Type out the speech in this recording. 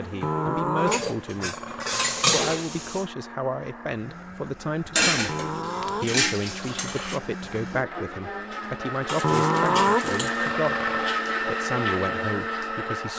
he, and be merciful to me, for I will be cautious how I offend for the time to come. He also entreated the prophet to go back with him, that he might offer his thanks offerings to God. But Samuel went home, because he